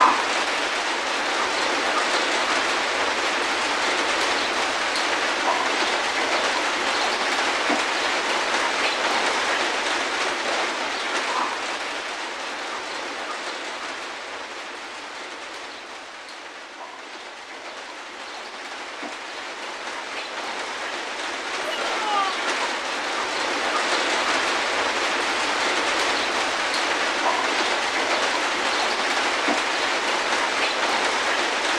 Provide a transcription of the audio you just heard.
(no speech)